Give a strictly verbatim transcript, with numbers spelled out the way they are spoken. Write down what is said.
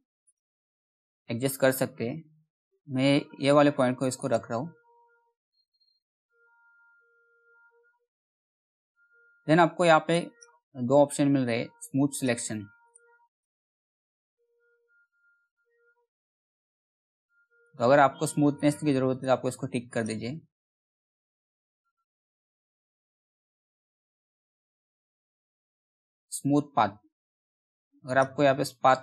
Adjust कर सकते हैं। मैं ये वाले पॉइंट को इसको रख रहा हूँ। देन आपको यहाँ पे दो ऑप्शन मिल रहे हैं, स्मूथ सिलेक्शन। तो अगर आपको स्मूथनेस की जरूरत है तो आपको इसको टिक कर दीजिए। स्मूथ पाथ, अगर आपको यहाँ पे पाथ